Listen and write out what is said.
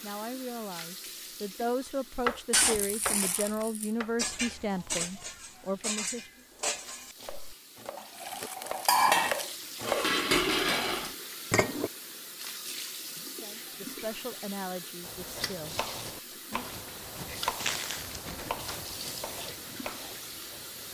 Now I realize that those who approach the theory from the general university standpoint, or from the history, the special analogies with skill.